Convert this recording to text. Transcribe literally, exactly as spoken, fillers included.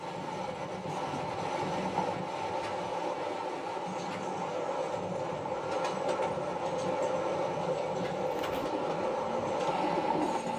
(no speech)